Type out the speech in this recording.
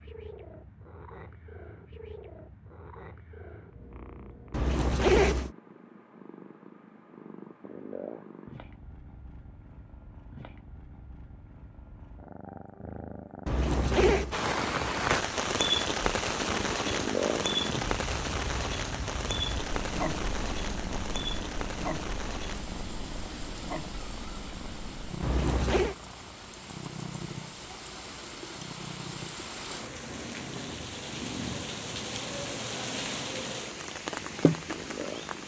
(no speech)